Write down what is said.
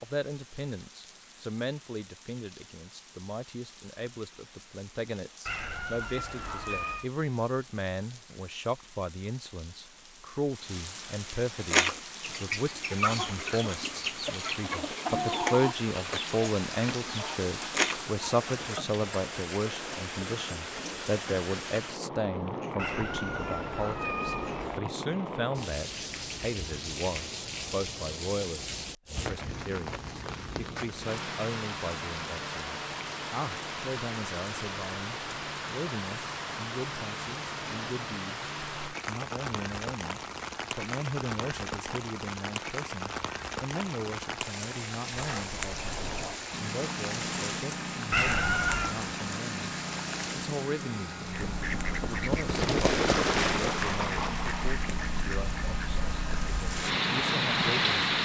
of their independence, so manfully defended against the mightiest and ablest of the Plantagenets, no vestige was left. Every moderate man was shocked by the insolence, cruelty, and perfidy with which the nonconformists were treated. But the clergy of the fallen Anglican Church were suffered to celebrate their worship on condition that they would abstain from preaching about politics. But he soon found that, hated as he was, both by Royalists and Presbyterians, he could be safe only by doing absolute. Well done, Azella, said Byron. Worthiness, and good taxes, and good deeds, are not only in a layman, but manhood in worship is hid within man's person, and many a worship tonight is not known unto all people, and therefore worship and holiness are not in a layman. His whole revenue, then, was not of silver, and therefore no proportion to your own consciousness, Mr. Bennet. You shall have labourers